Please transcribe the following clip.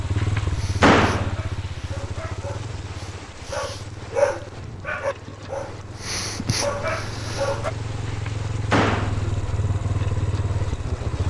(no speech)